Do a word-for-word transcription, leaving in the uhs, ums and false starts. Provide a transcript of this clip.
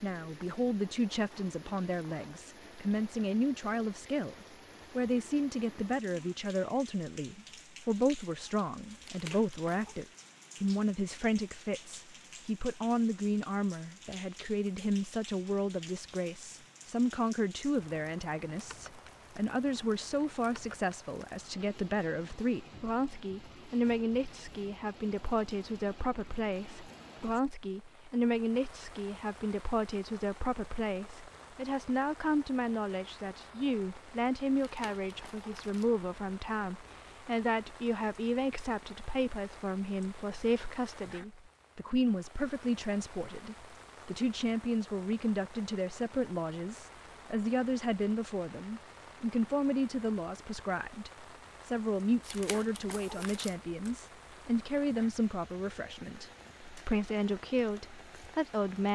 Now behold the two chieftains upon their legs, commencing a new trial of skill, where they seemed to get the better of each other alternately, for both were strong, and both were active. In one of his frantic fits, he put on the green armor that had created him such a world of disgrace. Some conquered two of their antagonists, and others were so far successful as to get the better of three. Wronski and Magnitsky have been deported to their proper place. Wronski and Magnitsky have been deported to their proper place. It has now come to my knowledge that you lent him your carriage for his removal from town, and that you have even accepted papers from him for safe custody. The queen was perfectly transported. The two champions were reconducted to their separate lodges, as the others had been before them, in conformity to the laws prescribed. Several mutes were ordered to wait on the champions, and carry them some proper refreshment. Prince Andrew killed. That old man